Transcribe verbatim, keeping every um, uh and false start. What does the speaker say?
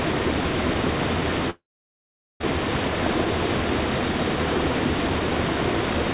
(no speech)